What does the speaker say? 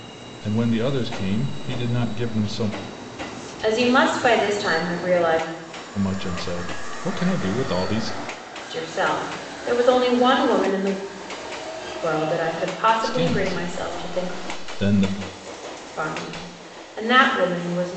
And when the others came, he did not give them something. As you must by this time have realized, Temujin said, what can I do with all these? Yourself. There was only one woman in the world that I could possibly bring myself to think of. Then the farmer. And that woman was